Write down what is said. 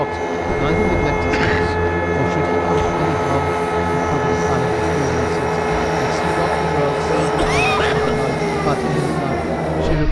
Neither neglect his house, or should he come to any harm in public planet experiences, and see what the world says but in his life she